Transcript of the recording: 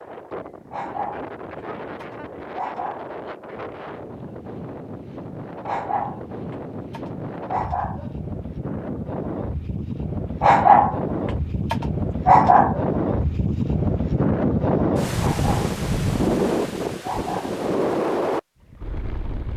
(no speech)